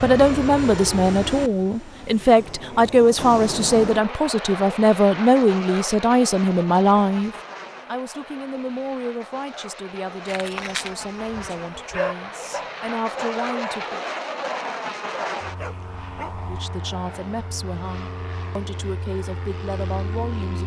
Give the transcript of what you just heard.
but I don't remember this man at all. In fact, I'd go as far as to say that I'm positive I've never knowingly set eyes on him in my life. I was looking in the Memorial of Rochester the other day and I saw some names I want to trace. And after a while took which the charts and maps were hung, pointed to a case of big leather-bound volumes